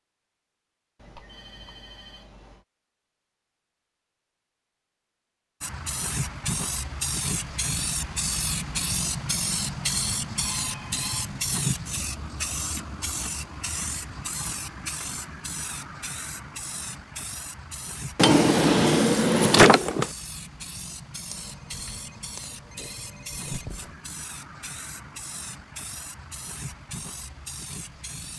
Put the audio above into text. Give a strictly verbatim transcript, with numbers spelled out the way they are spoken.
(no speech)